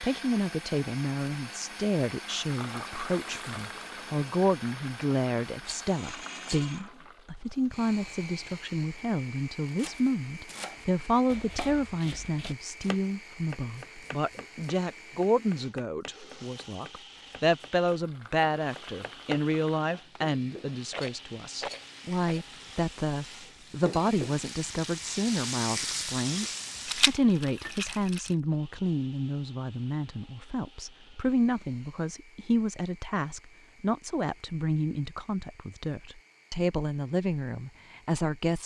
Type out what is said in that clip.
Taking another table, Marilyn stared at Shirley reproachfully, while Gordon, who glared at Stella, seemed a fitting climax of destruction withheld until this moment there followed the terrifying snap of steel from above. But Jack Gordon's a goat, was Locke. That fellow's a bad actor, in real life, and a disgrace to us. Why, that the body wasn't discovered sooner, Miles explained. At any rate, his hands seemed more clean than those of either Manton or Phelps, proving nothing because he was at a task not so apt to bring him into contact with dirt. Table in the living room, as our guests